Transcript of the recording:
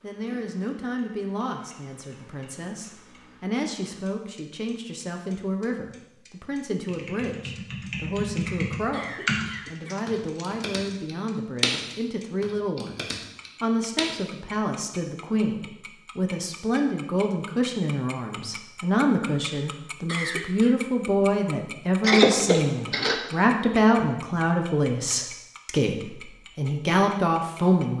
"Then there is no time to be lost," answered the princess. And as she spoke, she changed herself into a river, the prince into a bridge, the horse into a crow, and divided the wide road beyond the bridge into 3 little ones. On the steps of the palace stood the queen, with a splendid golden cushion in her arms, and on the cushion the most beautiful boy that ever was seen, wrapped about in a cloud of lace. And he galloped off foaming